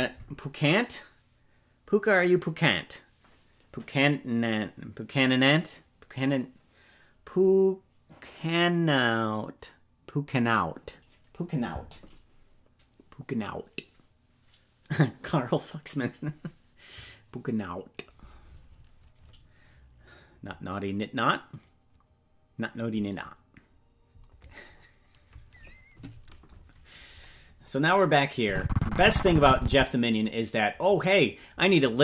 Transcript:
Pukant? Puka, are you Pukant? Pukanant. Carl Fuxman. Pukanaut. Not naughty knit not. Not naughty knit not. So now we're back here. Best thing about Jeff the Minion is that, oh hey, I need a